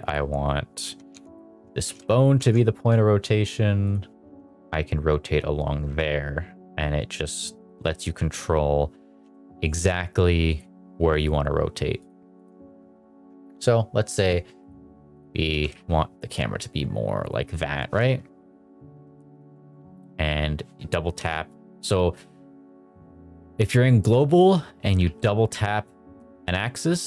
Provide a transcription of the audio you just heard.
I want this bone to be the point of rotation. I can rotate along there, and it just lets you control exactly where you want to rotate. So let's say we want the camera to be more like that, right? And you double tap. So if you're in global and you double tap an axis,